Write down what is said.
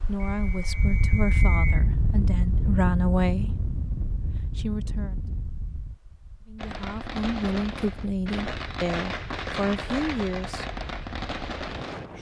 Nora whispered to her father and then ran away. She returned, leaving the half-unwilling cook lady there for a few years.